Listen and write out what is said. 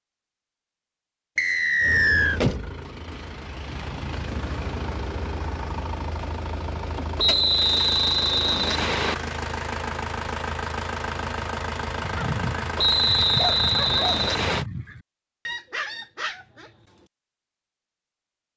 (no speech)